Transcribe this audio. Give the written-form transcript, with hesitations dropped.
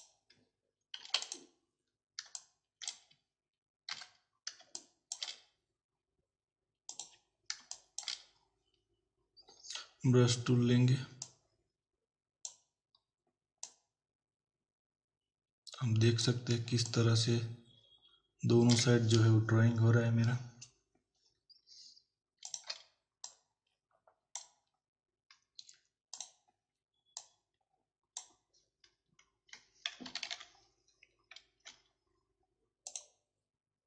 Brush tool लेंगे, हम देख सकते हैं किस तरह से दोनों साइड जो है वो ड्राइंग हो रहा है मेरा।